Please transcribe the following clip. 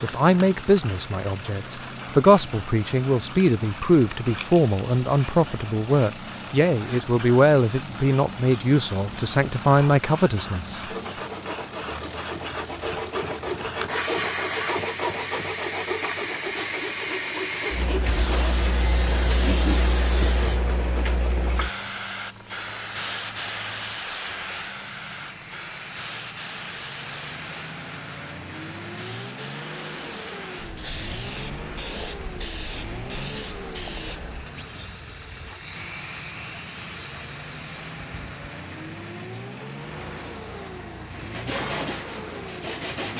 If I make business my object, the gospel preaching will speedily prove to be formal and unprofitable work. Yea, it will be well if it be not made use of to sanctify my covetousness.